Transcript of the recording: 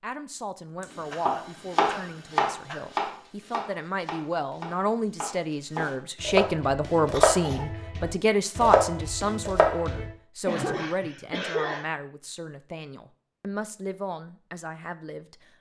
Adam Salton went for a walk before returning to Lesser Hill. He felt that it might be well, not only to steady his nerves, shaken by the horrible scene, but to get his thoughts into some sort of order, so as to be ready to enter on the matter with Sir Nathaniel. I must live on, as I have lived.